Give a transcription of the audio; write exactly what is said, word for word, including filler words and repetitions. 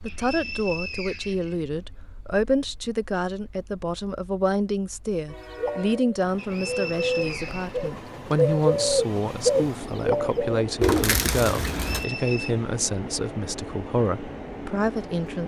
The turret door to which he alluded opened to the garden at the bottom of a winding stair, leading down from Mister Rashleigh's apartment. When he once saw a schoolfellow copulating with a girl, it gave him a sense of mystical horror. Private entrance